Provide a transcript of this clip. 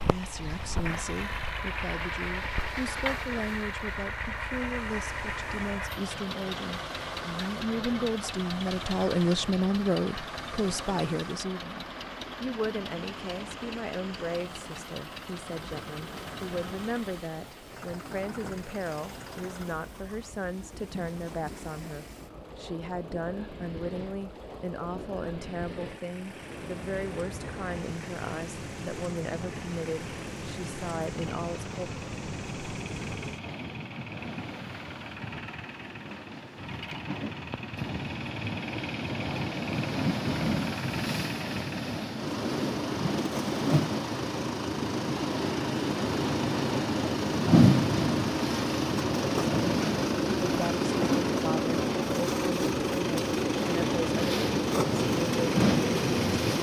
Yes, Your Excellency, replied the Jew, who spoke the language with that peculiar lisp which denotes Eastern origin. I am Reuben Goldstein, met a tall Englishman on the road, close by here this evening. You would, in any case, be my own brave sister, he said gently, who would remember that, when France is in peril, it is not for her sons to turn their backs on her. She had done, unwittingly, an awful and terrible thing, the very worst crime in her eyes that woman ever committed. She saw it in all its horror.